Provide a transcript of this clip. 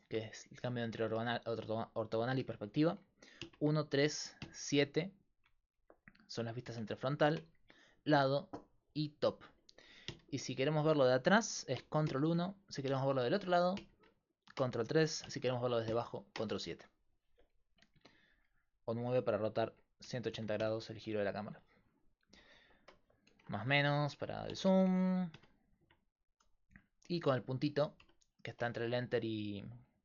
que es el cambio entre ortogonal y perspectiva. 1, 3, 7 son las vistas entre frontal, lado y top. Y si queremos verlo de atrás es control 1, si queremos verlo del otro lado, control 3, si queremos verlo desde abajo, control 7. O 9 para rotar 180 grados el giro de la cámara. Más menos para el zoom. Y con el puntito que está entre el enter y